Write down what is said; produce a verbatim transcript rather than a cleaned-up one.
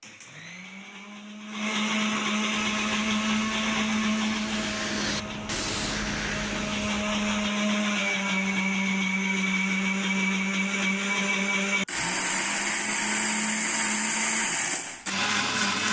(no speech)